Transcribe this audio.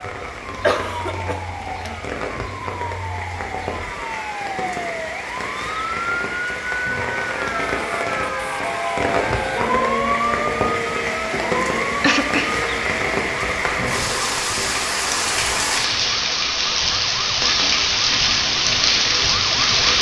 (no speech)